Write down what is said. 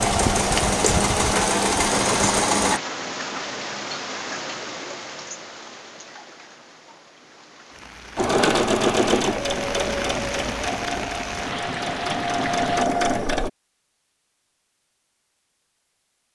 (no speech)